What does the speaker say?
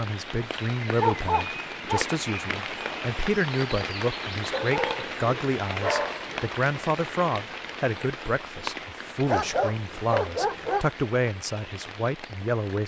on his big green lily pad, just as usual, and Peter knew by the look in his great goggly eyes that Grandfather Frog had a good breakfast of foolish green flies tucked away inside his white and yellow waistcoat.